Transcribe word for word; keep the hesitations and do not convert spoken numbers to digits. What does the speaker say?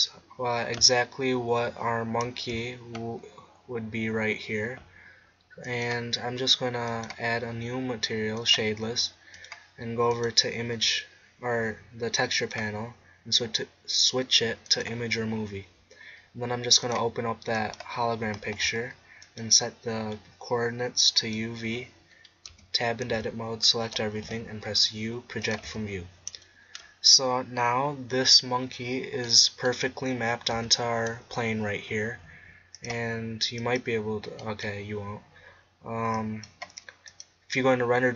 uh, exactly what our monkey w would be right here. And I'm just going to add a new material, shadeless, and go over to image or the texture panel and switch to, switch it to image or movie. And then I'm just going to open up that hologram picture and set the coordinates to U V, tab into edit mode, select everything, and press U, project from view. So now this monkey is perfectly mapped onto our plane right here, and you might be able to, okay, you won't. Um, if you go into render